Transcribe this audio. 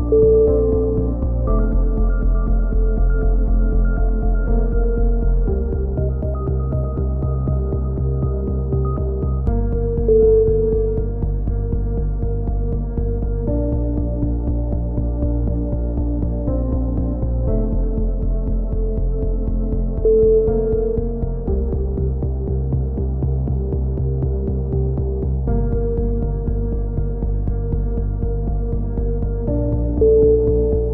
(no speech)